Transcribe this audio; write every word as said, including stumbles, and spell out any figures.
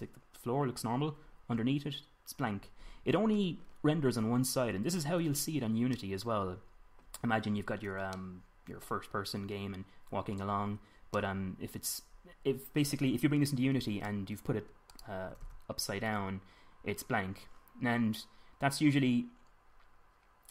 the floor looks normal. Underneath it, it's blank. It only renders on one side, and this is how you'll see it on Unity as well. Imagine you've got your um your first person game and walking along, but um if it's if basically if you bring this into Unity and you've put it uh, upside down, it's blank, and that's usually